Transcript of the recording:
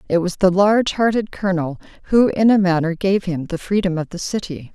It was the large-hearted colonel who, in a manner, gave him the freedom of the city.